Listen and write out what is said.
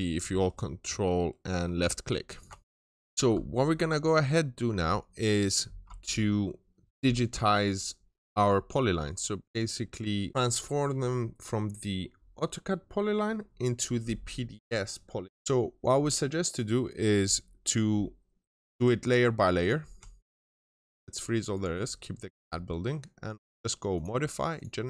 if you hold Control and left click. So what we're gonna go ahead do now is to digitize our polylines. So basically transform them from the AutoCAD polyline into the PDS polyline. So what we suggest to do is to do it layer by layer. Let's freeze all there is, keep the CAD building, and just go modify, generate